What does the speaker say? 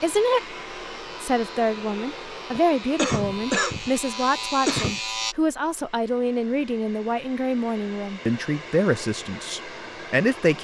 Isn't it? Said a third woman, a very beautiful woman, Mrs. Watson, who was also idling and reading in the white and gray morning room. Entreat their assistance, and if they